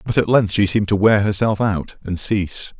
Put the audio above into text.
but at length she seemed to wear herself out and cease.